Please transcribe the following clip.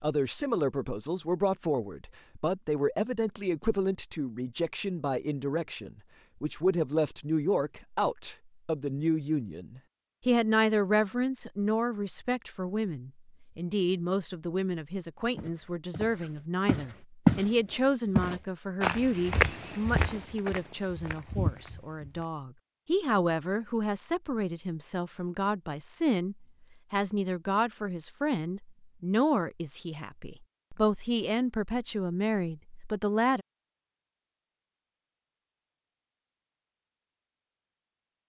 Other similar proposals were brought forward, but they were evidently equivalent to rejection by indirection, which would have left New York out of the new Union. He had neither reverence nor respect for women. Indeed, most of the women of his acquaintance were deserving of neither, and he had chosen Monica for her beauty much as he would have chosen a horse or a dog. He, however, who has separated himself from God by sin, has neither God for his friend, nor is he happy. Both he and Perpetua married, but the latter